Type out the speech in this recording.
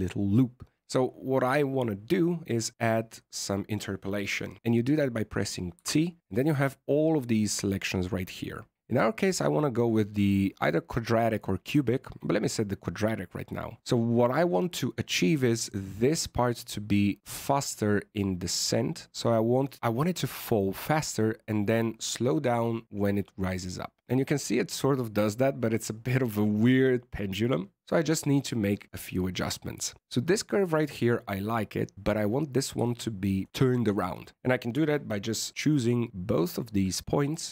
little loop. So what I want to do is add some interpolation, and you do that by pressing T, and then you have all of these selections right here. In our case, I want to go with the either quadratic or cubic, but let me set the quadratic right now. So what I want to achieve is this part to be faster in descent. So I want it to fall faster and then slow down when it rises up. And you can see it sort of does that, but it's a bit of a weird pendulum. So I just need to make a few adjustments. So this curve right here, I like it, but I want this one to be turned around. And I can do that by just choosing both of these points